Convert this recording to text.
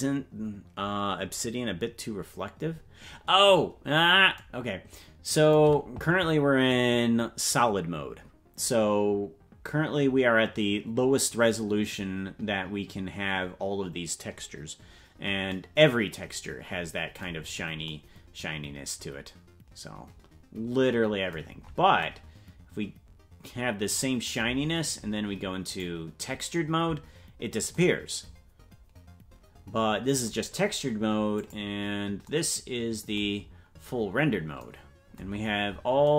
Isn't Obsidian a bit too reflective? Oh, okay. So currently we're in solid mode. So currently we are at the lowest resolution that we can have all of these textures. And every texture has that kind of shininess to it. So literally everything. But if we have the same shininess and then we go into textured mode, it disappears. But this is just textured mode, and this is the full rendered mode. And we have all